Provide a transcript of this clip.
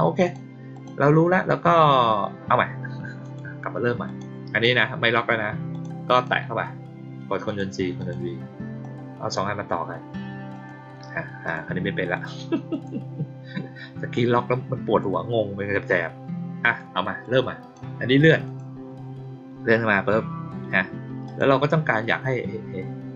โอเคเรารู้แล้วแล้วก็เอาใหม่กลับมาเริ่มใหม่อันนี้นะไม่ล็อกแล้วนะก็แตะเข้าไปกดCtrl C Ctrl V เอา2อันมาต่อกันอันนี้ไม่เป็นละตะกี้ล็อกแล้วมันปวดหัวงงไปแสบเอามาเริ่มมาอันนี้เลื่อนมาปุ๊บแล้วเราก็ต้องการอยากให้